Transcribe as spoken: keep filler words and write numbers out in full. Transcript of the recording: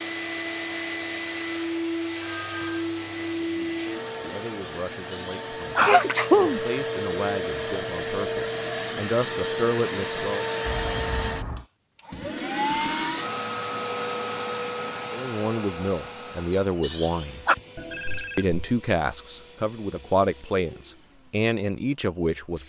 Mother was Russia's in late twenties, placed in a wagon built on purpose, and thus the Sterlet lived well. One with milk, and the other with wine. It in two casks, covered with aquatic plants, and in each of which was